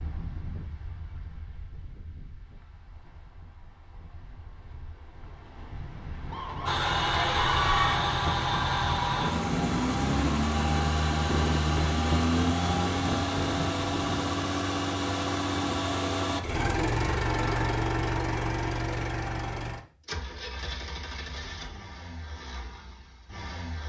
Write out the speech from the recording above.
(no speech)